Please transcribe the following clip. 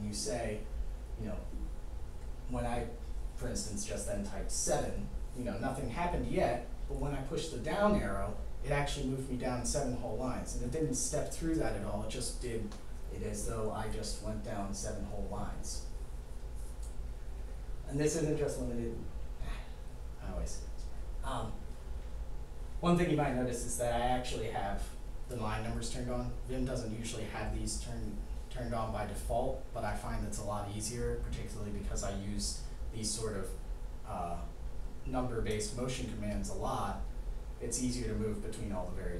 You say, you know, when I, for instance, just then typed 7, you know, nothing happened yet, but when I pushed the down arrow, it actually moved me down 7 whole lines, and it didn't step through that at all. It just did it as though I just went down 7 whole lines. And this isn't just limited. I always say this. One thing you might notice is that I actually have the line numbers turned on. Vim doesn't usually have these turned on by default, but I find that's a lot easier, particularly because I use these sort of number-based motion commands a lot. It's easier to move between all the various